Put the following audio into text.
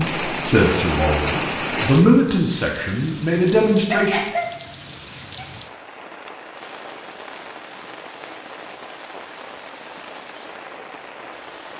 said Sir Walter. The militant section made a demonstration.